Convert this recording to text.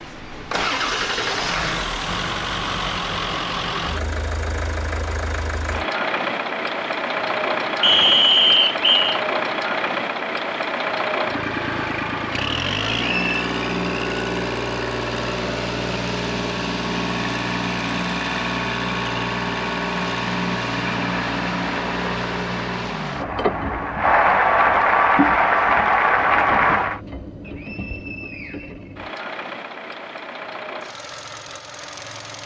(no speech)